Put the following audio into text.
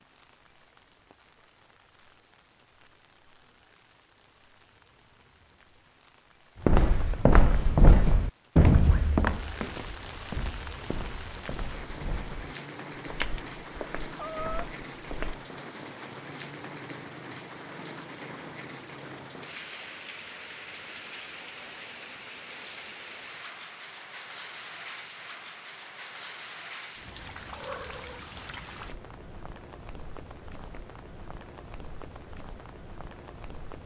(no speech)